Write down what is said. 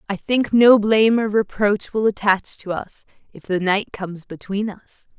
I think no blame or reproach will attach to us if the night comes between us.